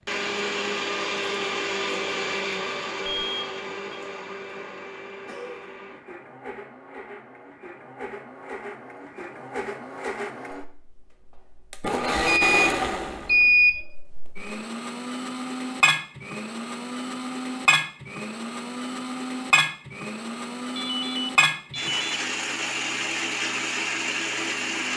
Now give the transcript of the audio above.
(no speech)